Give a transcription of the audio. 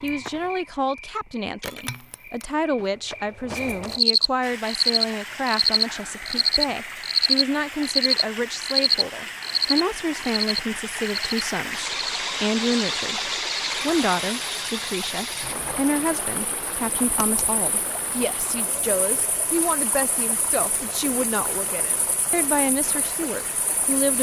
He was generally called Captain Anthony, a title which, I presume, he acquired by sailing a craft on the Chesapeake Bay. He was not considered a rich slaveholder. My master's family consisted of 2 sons, Andrew and Richard, 1 daughter, Lucretia, and her husband, Captain Thomas Auld. Yes, he's jealous. He wanted Bessie himself, but she would not look at him. Hired by a Mr. Stewart, who lived